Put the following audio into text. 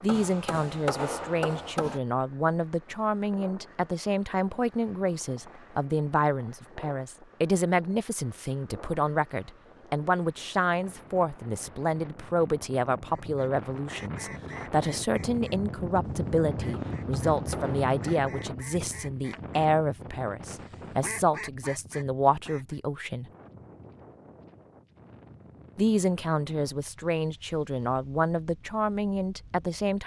These encounters with strange children are one of the charming and, at the same time, poignant graces of the environs of Paris. It is a magnificent thing to put on record, and one which shines forth in the splendid probity of our popular revolutions, that a certain incorruptibility results from the idea which exists in the air of Paris, as salt exists in the water of the ocean. These encounters with strange children are one of the charming and, at the same time,